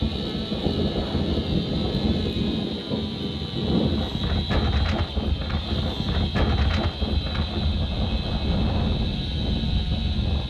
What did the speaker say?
(no speech)